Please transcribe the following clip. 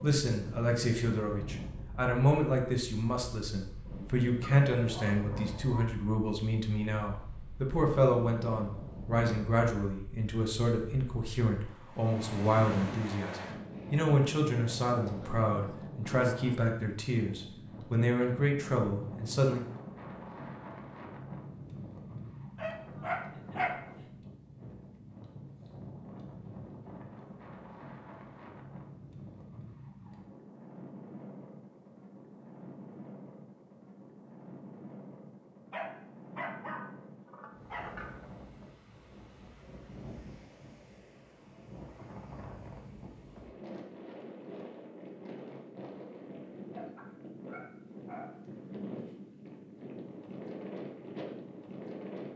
Listen, Alexei Fyodorovitch. At a moment like this, you must listen, for you can't understand what these 200 roubles mean to me now. The poor fellow went on, rising gradually into a sort of incoherent, almost wild enthusiasm. You know, when children are silent and proud, and try to keep back their tears, when they are in great trouble, and suddenly...